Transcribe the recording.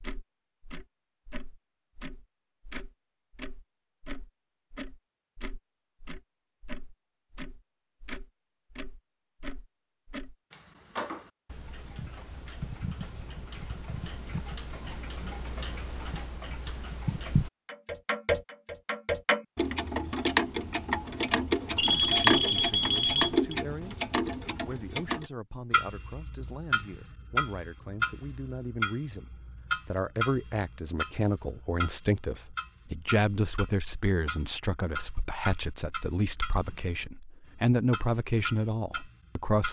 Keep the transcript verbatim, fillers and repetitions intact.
Where the oceans are upon the outer crust is land here. One writer claims that we do not even reason, that our every act is mechanical or instinctive. They jabbed us with their spears and struck at us with the hatchets at the least provocation, and at no provocation at all. Across